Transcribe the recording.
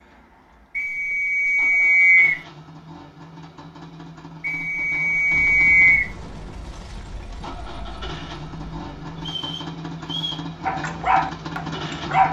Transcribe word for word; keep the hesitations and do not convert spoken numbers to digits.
(no speech)